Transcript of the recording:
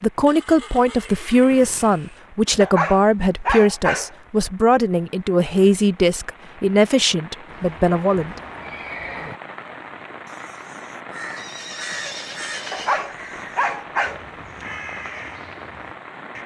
The conical point of the furious sun, which like a barb had pierced us, was broadening into a hazy disk, inefficient but benevolent.